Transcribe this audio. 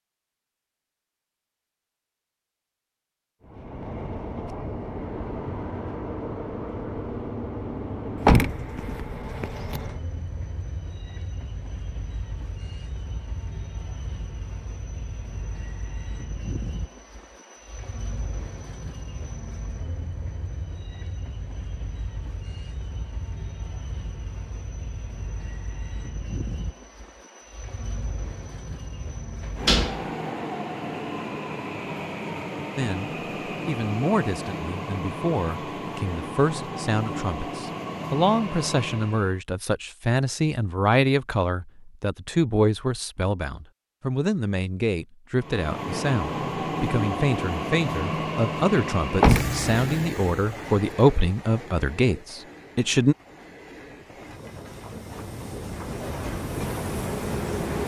Then, even more distantly than before, came the first sound of trumpets. A long procession emerged of such fantasy and variety of color that the two boys were spellbound. From within the main gate drifted out the sound, becoming fainter and fainter, of other trumpets sounding the order for the opening of other gates. It shouldn't.